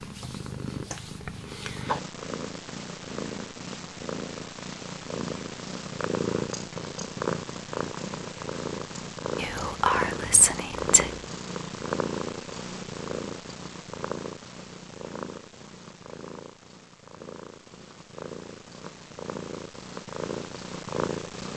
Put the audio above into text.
(no speech)